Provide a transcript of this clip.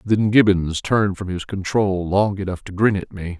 Then Gibbons turned from his control long enough to grin at me.